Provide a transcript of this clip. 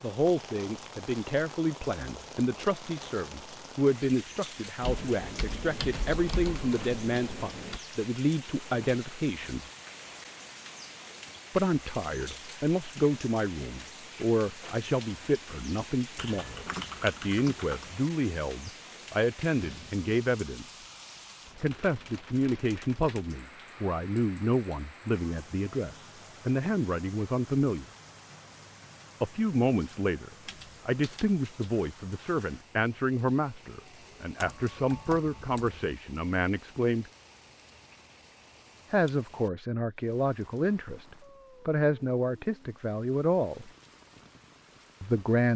The whole thing had been carefully planned, and the trusty servant, who had been instructed how to act, extracted everything from the dead man's pocket that would lead to identification. But I'm tired. I must go to my room, or I shall be fit for nothing tomorrow. At the inquest duly held, I attended and gave evidence. Confessed the communication puzzled me, for I knew no one living at the address, and the handwriting was unfamiliar. A few moments later, I distinguished the voice of the servant answering her master, and after some further conversation, a man exclaimed, "Has, of course, an archaeological interest, but has no artistic value at all. The grand